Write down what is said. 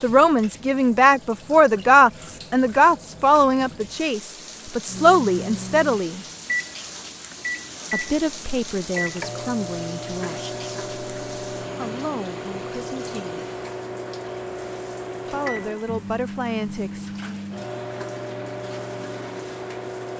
the Romans giving back before the Goths, and the Goths following up the chase, but slowly and steadily. A bit of paper there was crumbling into ashes. A lull on Christmas Eve. Follow their little butterfly antics.